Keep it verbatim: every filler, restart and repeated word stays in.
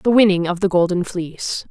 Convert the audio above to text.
The Winning of the Golden Fleece.